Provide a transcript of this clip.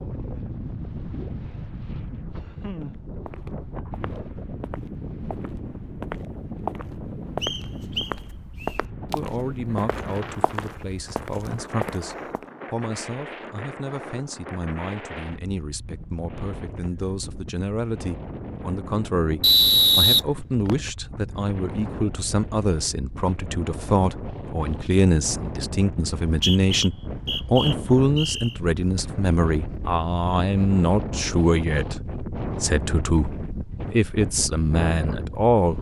We already marked out 2 favorite places for our instructors. For myself, I have never fancied my mind to be in any respect more perfect than those of the generality. On the contrary, I have often wished that I were equal to some others in promptitude of thought, or in clearness and distinctness of imagination, or in fullness and readiness of memory. "I'm not sure yet," said Tutu. "If it's a man at all,